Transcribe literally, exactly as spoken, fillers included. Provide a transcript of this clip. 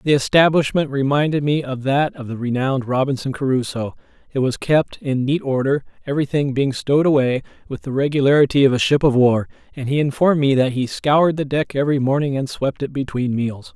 The establishment reminded me of that of the renowned Robinson Crusoe. It was kept in neat order, everything being stowed away with the regularity of a ship of war, and he informed me that he scoured the deck every morning and swept it between meals.